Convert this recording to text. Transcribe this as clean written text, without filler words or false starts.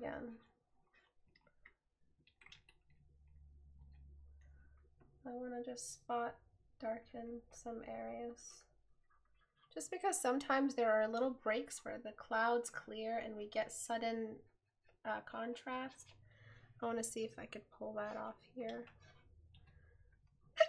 Yeah. I want to just spot darken some areas. Just because sometimes there are little breaks where the clouds clear and we get sudden contrast. I want to see if I could pull that off here.